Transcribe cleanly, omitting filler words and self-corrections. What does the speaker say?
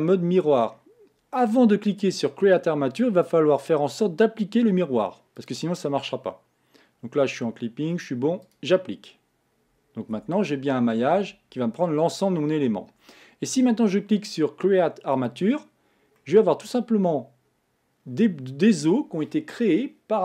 Mode miroir. Avant de cliquer sur Create Armature, il va falloir faire en sorte d'appliquer le miroir, parce que sinon ça ne marchera pas. Donc là je suis en clipping, je suis bon, j'applique. Donc maintenant j'ai bien un maillage qui va me prendre l'ensemble de mon élément. Et si maintenant je clique sur Create Armature, je vais avoir tout simplement des os qui ont été créés par